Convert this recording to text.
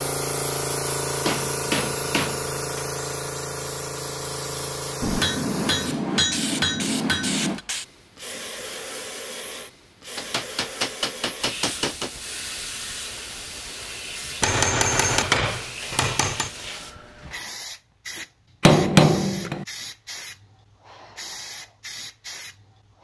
(no speech)